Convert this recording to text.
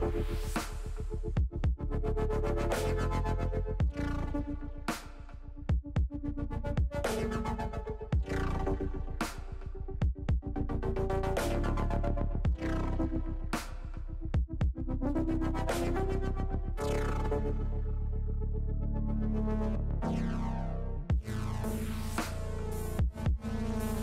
(no speech)